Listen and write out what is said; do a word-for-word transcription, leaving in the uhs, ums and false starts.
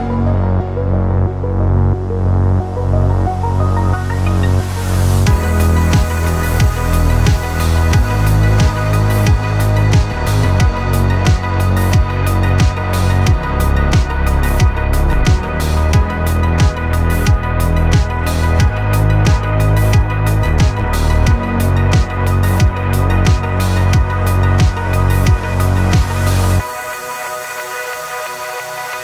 (no speech)